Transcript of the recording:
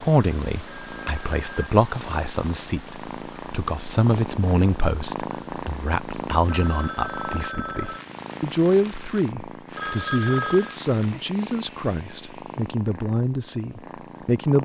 Accordingly, I placed the block of ice on the seat, took off some of its morning post, and wrapped Algernon up decently. The joy of 3, to see her good Son, Jesus Christ, making the blind to see, making the